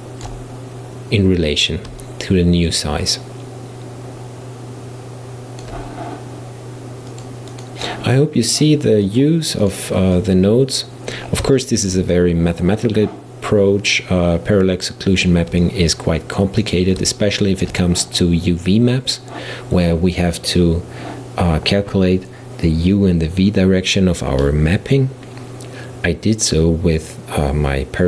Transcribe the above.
in relation to the new size. I hope you see the use of the nodes. Of course, this is a very mathematical approach. Parallax occlusion mapping is quite complicated, especially if it comes to UV maps, where we have to calculate the U and the V direction of our mapping. I did so with my